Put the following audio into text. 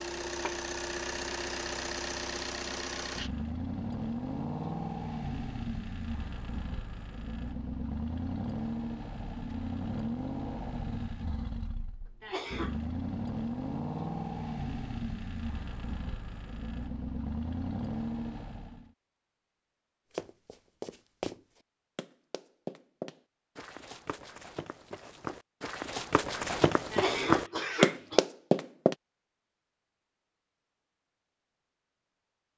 (no speech)